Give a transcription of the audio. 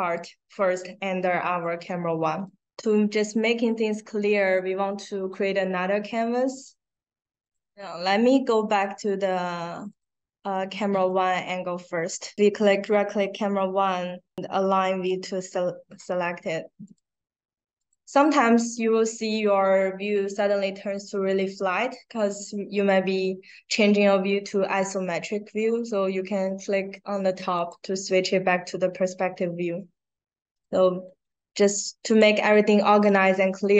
part first under our camera 1. To just making things clear, we want to create another canvas. Now, let me go back to the camera 1 angle first. We right-click camera 1 and align V to selected. Sometimes you will see your view suddenly turns to really flat because you might be changing your view to isometric view. So you can click on the top to switch it back to the perspective view. So just to make everything organized and clear,